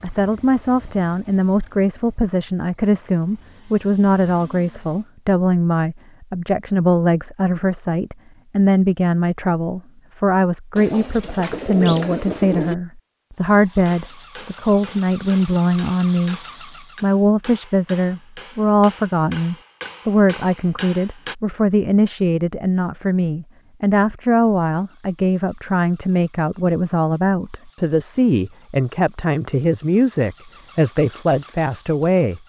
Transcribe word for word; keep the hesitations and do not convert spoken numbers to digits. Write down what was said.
I settled myself down in the most graceful position I could assume, which was not at all graceful, doubling my objectionable legs out of her sight, and then began my trouble, for I was greatly perplexed to know what to say to her. The hard bed, the cold night wind blowing on me, my wolfish visitor, were all forgotten. The words, I concluded, were for the initiated and not for me, and after a while I gave up trying to make out what it was all about. To the sea, and kept time to his music as they fled fast away.